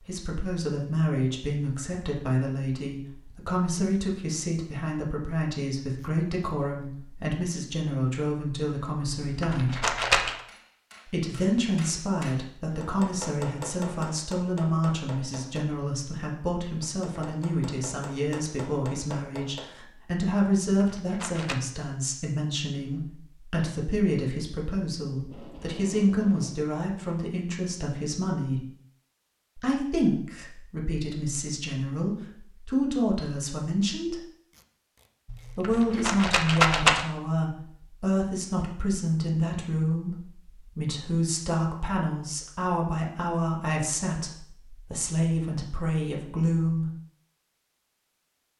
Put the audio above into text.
His proposal of marriage being accepted by the lady, the commissary took his seat behind the proprieties with great decorum, and Mrs. General drove until the commissary died. It then transpired that the commissary had so far stolen a march on Mrs. General as to have bought himself an annuity some years before his marriage, and to have reserved that circumstance in mentioning, at the period of his proposal, that his income was derived from the interest of his money. "I think," repeated Mrs. General, "2 daughters were mentioned?" "The world is not a mirror tower, earth is not prisoned in that room, mid whose dark panels, hour by hour, I have sat, the slave and prey of gloom."